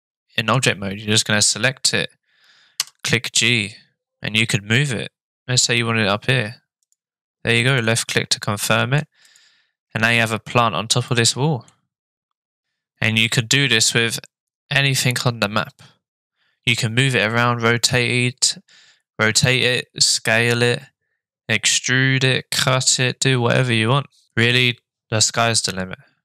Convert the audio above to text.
in object mode, you're just going to select it, click G, and you could move it. Let's say you wanted it up here. There you go, left click to confirm it. And now you have a plant on top of this wall. And you could do this with anything on the map. You can move it around, rotate it, scale it, extrude it, cut it, do whatever you want. Really, the sky's the limit.